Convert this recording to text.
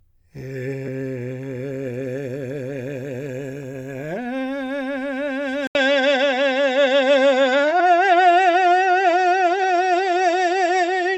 (no speech)